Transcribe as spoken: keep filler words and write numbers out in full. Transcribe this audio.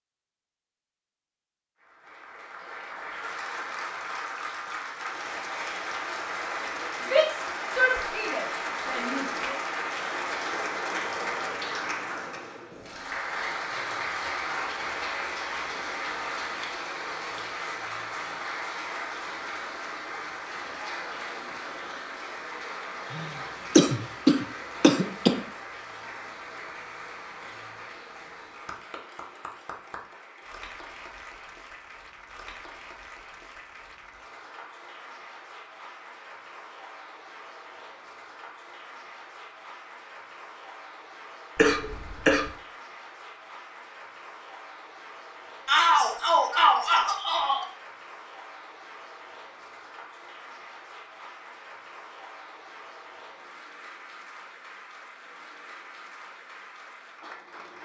Which sort of period were you? Ow, ow, ow, ow, ow.